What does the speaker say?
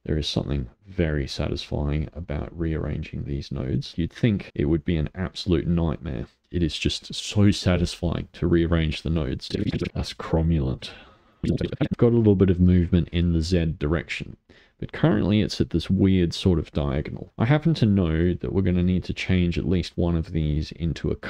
There is something very satisfying about rearranging these nodes. You'd think it would be an absolute nightmare. It is just so satisfying to rearrange the nodes. That's cromulent. I've got a little bit of movement in the Z direction, but currently it's at this weird sort of diagonal. I happen to know that we're going to need to change at least one of these into a